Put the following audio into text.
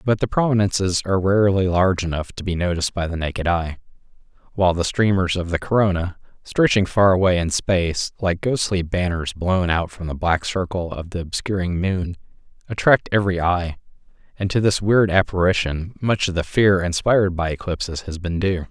but the prominences are rarely large enough to be noticed by the naked eye, while the streamers of the corona, stretching far away in space like ghostly banners blown out from the black circle of the obscuring moon, attract every eye, and to this weird apparition much of the fear inspired by eclipses has been due.